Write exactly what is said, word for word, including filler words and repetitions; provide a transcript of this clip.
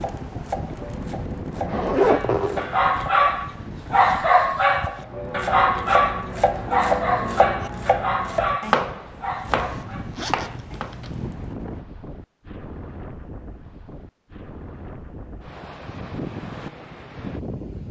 (no speech)